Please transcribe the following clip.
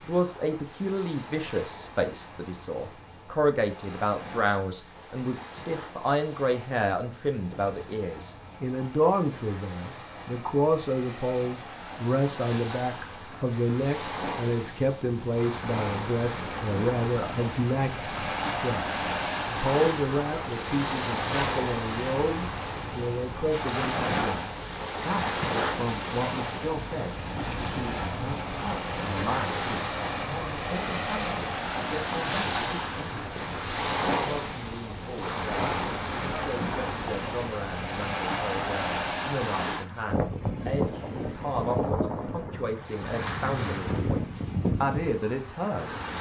It was a peculiarly vicious face that he saw, corrugated about the brows, and with stiff iron-grey hair untrimmed about the ears. In a dog travail, the cross of the poles rests on the back of the neck and is kept in place by a breast, or rather a neck strap. The poles are wrapped with pieces of buffalo robe where they press against the ground. That, from what Mr. Gill said, she's not out in the line. Edge and palm upwards, punctuating an expounding point. Idea that it's hers.